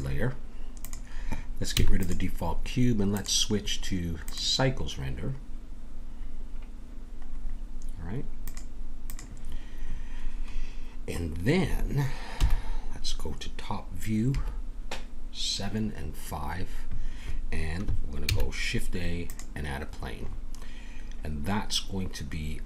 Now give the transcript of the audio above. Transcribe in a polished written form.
layer. Let's get rid of the default cube and let's switch to cycles render. All right. And then let's go to top view 7 and 5, and we're going to go Shift A and add a plane. And that's going to be